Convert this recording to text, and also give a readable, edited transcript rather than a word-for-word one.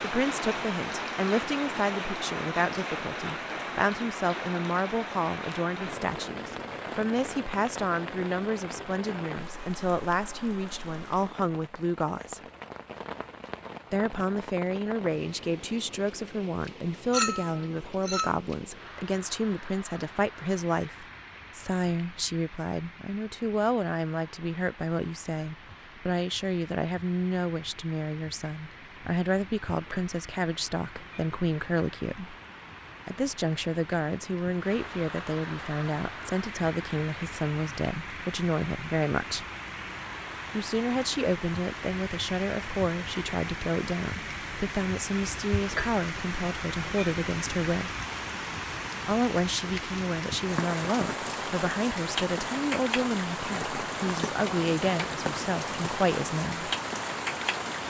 The Prince took the hint, and lifting aside the picture without difficulty, found himself in a marble hall adorned with statues. From this he passed on through numbers of splendid rooms, until at last he reached one all hung with blue gauze. Thereupon the Fairy in a rage gave 2 strokes of her wand and filled the gallery with horrible goblins, against whom the Prince had to fight for his life. "Sire," she replied, "I know too well what I am like to be hurt by what you say, but I assure you that I have no wish to marry your son. I had rather be called Princess Cabbage Stalk than Queen Curlicue." At this juncture the guards, who were in great fear that they would be found out, sent to tell the king that his son was dead, which annoyed him very much. No sooner had she opened it than with a shudder of horror she tried to throw it down, but found that some mysterious power compelled her to hold it against her will. All at once she became aware that she was not alone, for behind her stood a tiny old woman in a cap, who was as ugly again as herself and quite as mad.